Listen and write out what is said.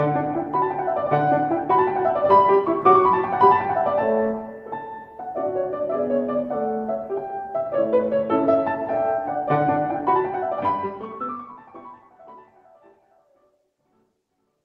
(no speech)